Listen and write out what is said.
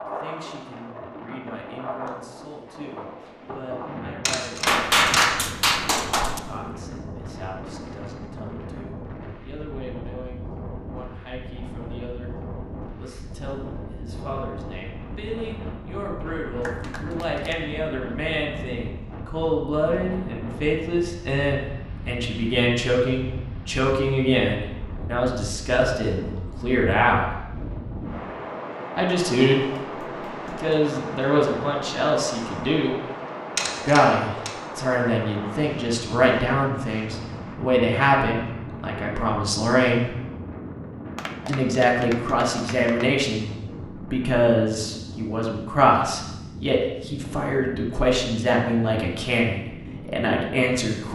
I think she can read my inborn soul too, but I'd rather toxic this house doesn't tell me to. The other way of knowing one Heike from the other was to tell his father's name. Billy, you're brutal. You're like any other man thing. Cold-blooded and faithless, and she began choking again. And I was disgusted and cleared out. I just hooted, because there wasn't much else he could do. God, it's harder than you'd think just to write down things the way they happen, like I promised Lorraine. Didn't exactly cross-examination, because he wasn't cross. Yet he fired the questions at me like a cannon, and I'd answer